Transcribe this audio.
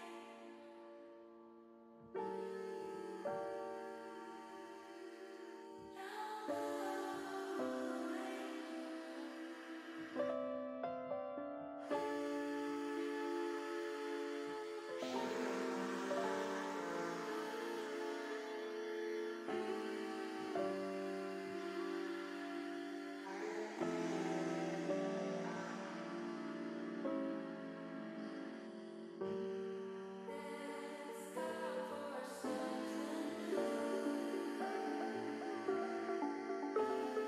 (no speech)